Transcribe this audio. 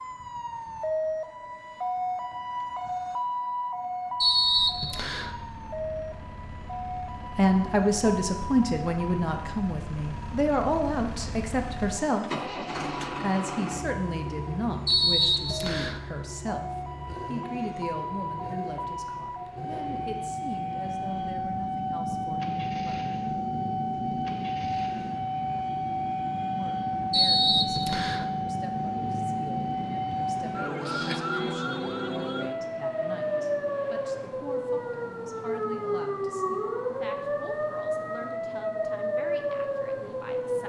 And I was so disappointed when you would not come with me. They are all out, except herself, as he certainly did not wish to see herself. He greeted the old woman and left his card. Then it seemed as though there were nothing else for him but her. Mary was her stepmother's zeal and her stepmother's execution were great at night. But the poor father was hardly allowed to sleep. In fact, both girls had learned to tell the time very accurately by the sun.